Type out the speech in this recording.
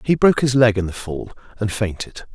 He broke his leg in the fall and fainted.